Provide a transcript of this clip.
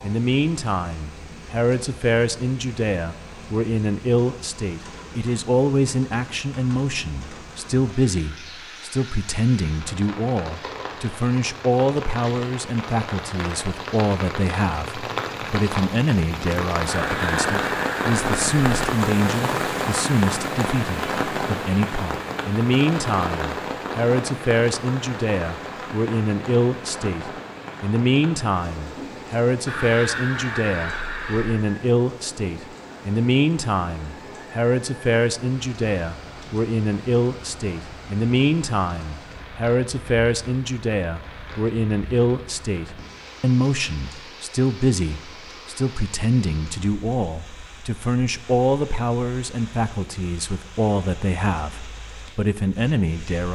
In the meantime, Herod's affairs in Judea were in an ill state. It is always in action and motion, still busy, still pretending to do all, to furnish all the powers and faculties with all that they have. But if an enemy dare rise up against it, it is the soonest in danger, the soonest defeated of any part. In the meantime, Herod's affairs in Judea were in an ill state. In the meantime, Herod's affairs in Judea were in an ill state. In the meantime, Herod's affairs in Judea were in an ill state. In the meantime, Herod's affairs in Judea were in an ill state. In motion, still busy, still pretending to do all, to furnish all the powers and faculties with all that they have. But if an enemy dare